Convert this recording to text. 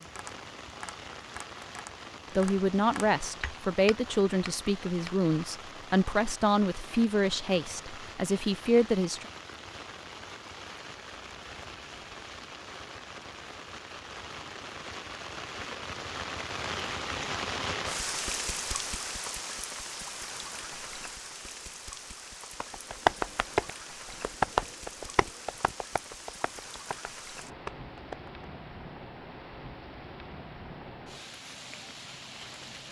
Though he would not rest, forbade the children to speak of his wounds, and pressed on with feverish haste, as if he feared that his